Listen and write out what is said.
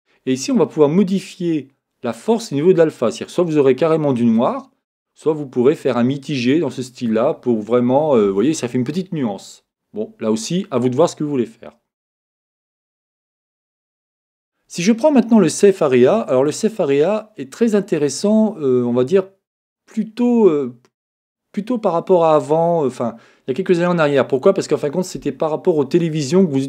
Et ici, on va pouvoir modifier la force au niveau de l'alpha. C'est-à-dire soit vous aurez carrément du noir, soit vous pourrez faire un mitigé dans ce style-là pour vraiment, vous voyez, ça fait une petite nuance. Bon, là aussi, à vous de voir ce que vous voulez faire. Si je prends maintenant le Safe Area, alors le Safe Area est très intéressant, on va dire, plutôt par rapport à avant, enfin, il y a quelques années en arrière. Pourquoi? Parce qu'en fin de compte, c'était par rapport aux télévisions que vous